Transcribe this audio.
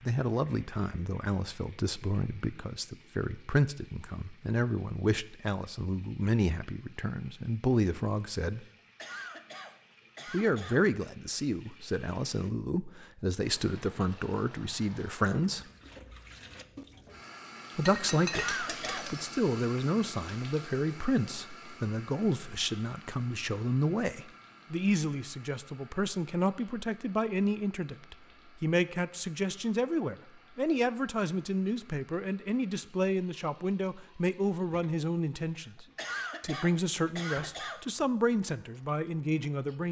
They had a lovely time, though Alice felt disappointed because the fairy prince didn't come, and everyone wished Alice and Lulu many happy returns, and Bully the Frog said, "We are very glad to see you," said Alice and Lulu, as they stood at the front door to receive their friends. The ducks liked it, but still there was no sign of the fairy prince, and the goldfish had not come to show them the way. The easily suggestible person cannot be protected by any interdict. He may catch suggestions everywhere. Any advertisement in the newspaper and any display in the shop window may overrun his own intentions. It brings a certain rest to some brain centers by engaging other brain